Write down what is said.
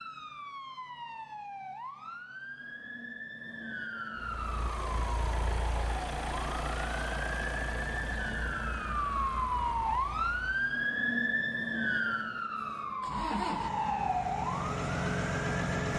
(no speech)